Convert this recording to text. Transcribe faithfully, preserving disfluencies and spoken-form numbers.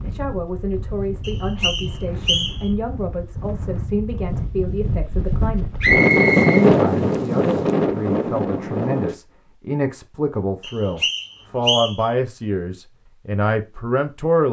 The shower was a notoriously unhealthy station, and young Roberts also soon began to feel the effects of the climate. At the same time, the others in the breed felt a tremendous, inexplicable thrill fall on biased ears, and I peremptorily